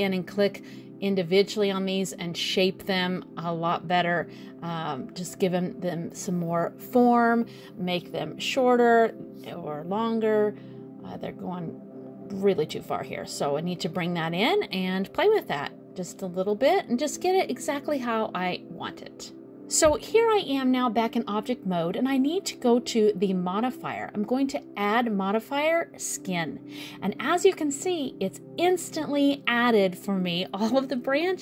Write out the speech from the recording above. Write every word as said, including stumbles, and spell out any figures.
and click individually on these and shape them a lot better. Um, just give them, them some more form, make them shorter or longer. Uh, they're going really too far here, so I need to bring that in and play with that just a little bit and just get it exactly how I want it. So here I am now back in object mode, and I need to go to the modifier. I'm going to add modifier skin. And as you can see, it's instantly added for me all of the branches.